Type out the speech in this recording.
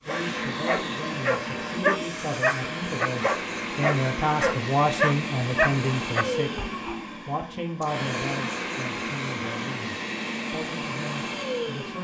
Immediately several, I think, were in the task of washing and attending to the sick, watching by their beds and cleaning their rooms, talking to him, and assuring